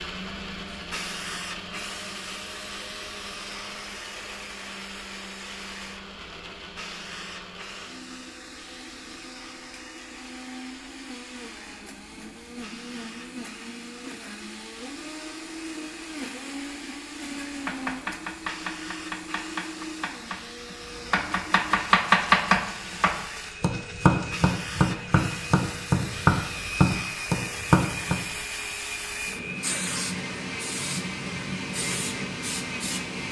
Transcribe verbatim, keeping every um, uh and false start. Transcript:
(no speech)